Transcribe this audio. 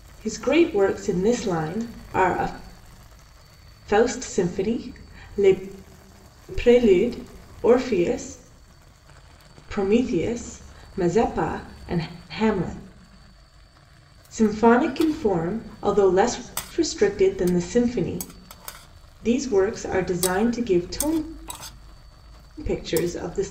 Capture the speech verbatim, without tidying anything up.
His great works in this line are a Faust Symphony, Les Préludes, Orpheus, Prometheus, Mazeppa, and Hamlet. Symphonic in form, although less restricted than the symphony, these works are designed to give tone pictures of the